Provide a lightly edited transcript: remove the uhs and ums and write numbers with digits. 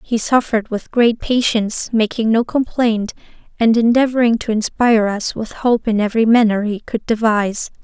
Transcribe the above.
He suffered with great patience, making no complaint, and endeavoring to inspire us with hope in every manner he could devise.